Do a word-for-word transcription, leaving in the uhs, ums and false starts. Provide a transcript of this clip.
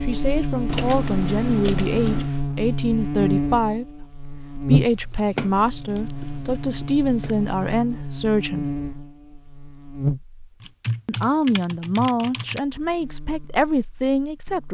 She sails from port on January the eighth, eighteen thirty-five. B H Peck, Master. Doctor Stevenson, R N, Surgeon. An army on the march, and May expect everything except